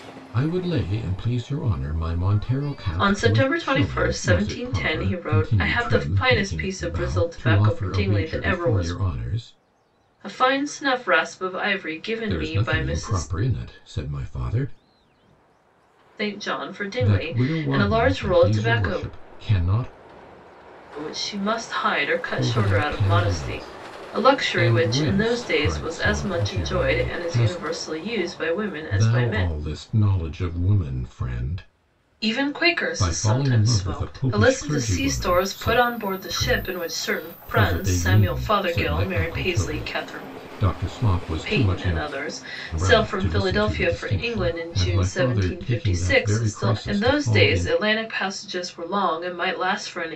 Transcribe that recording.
I would lay, and please your honor, my Montero cap. On September 21st, 1710, he wrote, I have the finest piece of Brazil tobacco for Dingley that ever was. A fine snuff rasp of ivory given me by Mrs. Proper in it, said my father. St. John for Dingley, and a large roll of tobacco, which she must hide or cut shorter out of modesty. A luxury which, in those days, was as much enjoyed and as universally used by women as by men. All this knowledge of woman, friend. Even Quakers sometimes smoked. A list of the sea stores put on board the ship in which certain friends, Samuel Fothergill, Mary Paisley, Catherine Peyton, and others, sailed from Philadelphia for England in June 1756. In those days, Atlantic passages were long and might last for an